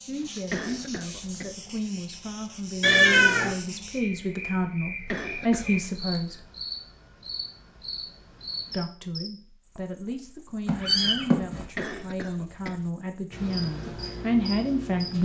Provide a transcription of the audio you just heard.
She shared intimations that the Queen was far from being always pleased with the Cardinal, as he supposed. Stuck to it that at least the Queen had known about the trick played on the Cardinal at the Trianon, and had in fact